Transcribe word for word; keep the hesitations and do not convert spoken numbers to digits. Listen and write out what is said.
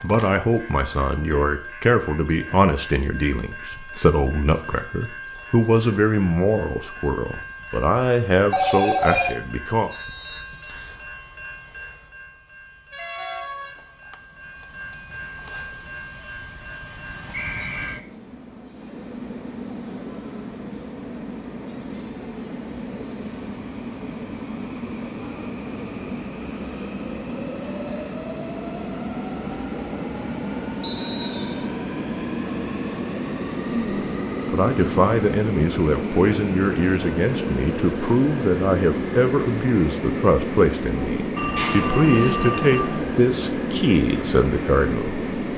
"But I hope, my son, you are careful to be honest in your dealings," said old Nutcracker, who was a very moral squirrel. "But I have so acted because—" But I defy the enemies who have poisoned your ears against me to prove that I have ever abused the trust placed in me." "Be pleased to take this key," said the Cardinal.